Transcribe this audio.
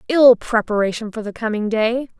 ill preparation for the coming day.